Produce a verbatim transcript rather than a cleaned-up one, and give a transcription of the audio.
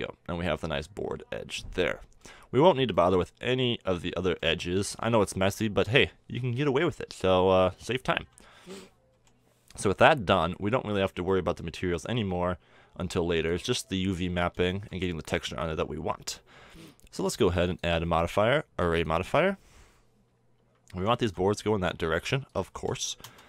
go. And we have the nice board edge there. We won't need to bother with any of the other edges. I know it's messy, but hey, you can get away with it, so uh, save time. So with that done, we don't really have to worry about the materials anymore until later. It's just the U V mapping and getting the texture on it that we want. So let's go ahead and add a modifier, array modifier. We want these boards to go in that direction, of course.